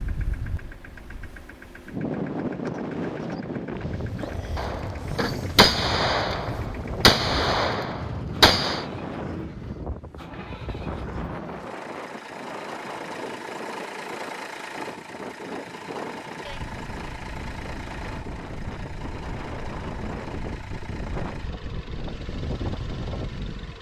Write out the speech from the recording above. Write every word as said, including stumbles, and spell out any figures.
(no speech)